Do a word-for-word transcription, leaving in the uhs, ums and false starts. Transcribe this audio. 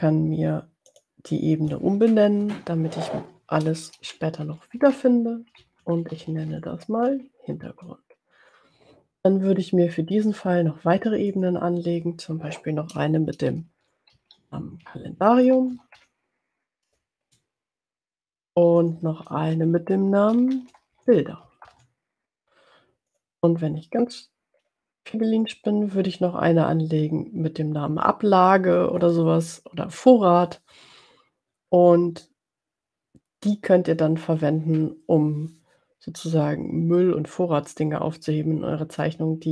kann mir die Ebene umbenennen, damit ich alles später noch wiederfinde. Und ich nenne das mal Hintergrund. Dann würde ich mir für diesen Fall noch weitere Ebenen anlegen, zum Beispiel noch eine mit dem ähm, Kalendarium und noch eine mit dem Namen Bilder. Und wenn ich ganz fibellinsch bin, würde ich noch eine anlegen mit dem Namen Ablage oder sowas oder Vorrat. Und die könnt ihr dann verwenden, um sozusagen Müll- und Vorratsdinge aufzuheben in eurer Zeichnung, die